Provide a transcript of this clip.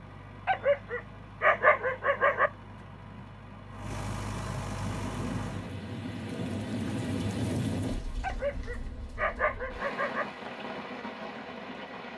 (no speech)